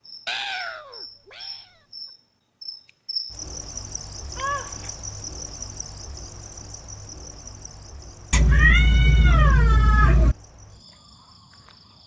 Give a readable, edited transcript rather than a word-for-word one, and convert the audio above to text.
(no speech)